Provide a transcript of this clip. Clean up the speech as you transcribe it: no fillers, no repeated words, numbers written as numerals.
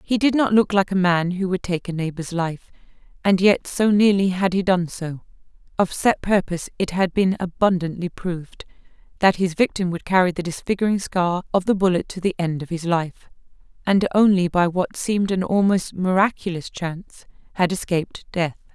He did not look like a man who would take a neighbour's life, and yet so nearly had he done so. Of set purpose it had been abundantly proved that his victim would carry the disfiguring scar of the bullet to the end of his life, and only by what seemed an almost miraculous chance had escaped death.